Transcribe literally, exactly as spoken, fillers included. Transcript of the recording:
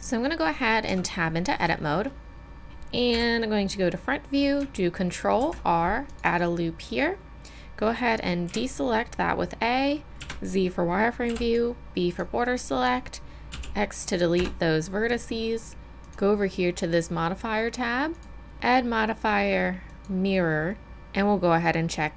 So I'm going to go ahead and tab into edit mode, and I'm going to go to front view, do Control R, add a loop here. Go ahead and deselect that with A, Z for wireframe view, B for border select, X to delete those vertices. Go over here to this modifier tab, add modifier mirror, and we'll go ahead and check